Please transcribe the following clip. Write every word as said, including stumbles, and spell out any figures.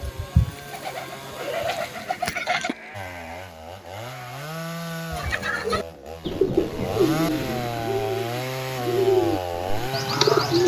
(no speech)